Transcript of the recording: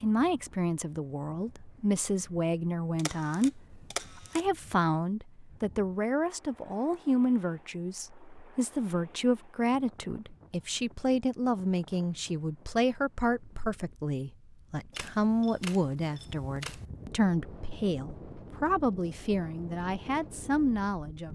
In my experience of the world, Mrs. Wagner went on, I have found that the rarest of all human virtues is the virtue of gratitude. If she played at lovemaking, she would play her part perfectly, let come what would afterward. Turned pale, probably fearing that I had some knowledge of